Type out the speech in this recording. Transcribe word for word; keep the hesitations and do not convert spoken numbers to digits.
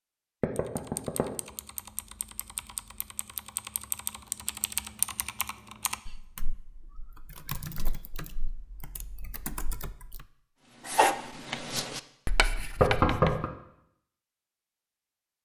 (no speech)